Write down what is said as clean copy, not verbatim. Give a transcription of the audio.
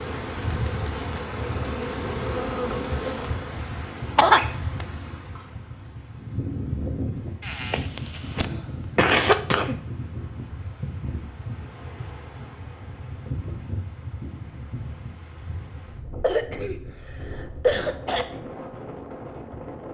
(no speech)